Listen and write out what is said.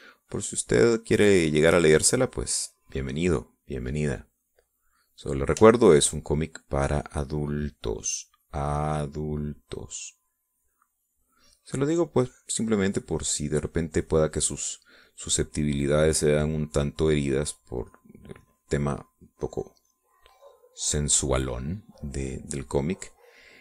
Por si usted quiere llegar a leérsela, pues bienvenido, bienvenida. Solo le recuerdo, es un cómic para adultos. Se lo digo pues simplemente por si de repente pueda que sus susceptibilidades sean un tanto heridas por el tema un poco sensualón del cómic.